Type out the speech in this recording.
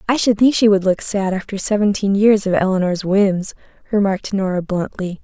"I should think she would look sad after 17 years of Eleanor's whims," remarked Nora bluntly.